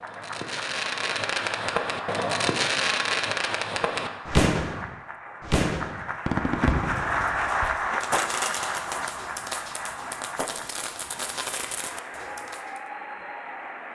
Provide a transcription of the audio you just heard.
(no speech)